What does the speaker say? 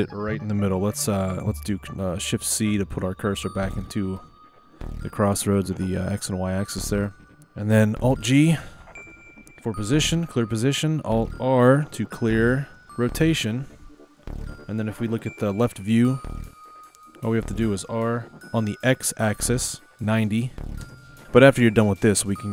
right in the middle. Let's do Shift C to put our cursor back into the crossroads of the X and Y axis there. And then Alt G for position, clear position. Alt R to clear rotation. And then if we look at the left view, all we have to do is R on the X axis, 90. But after you're done with this, we can